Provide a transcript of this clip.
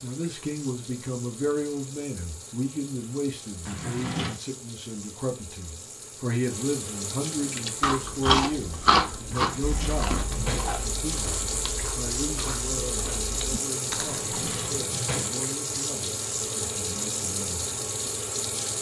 Now this king was become a very old man, weakened and wasted with age and sickness and decrepitude, for he had lived 180 years, and had no child. By reason whereof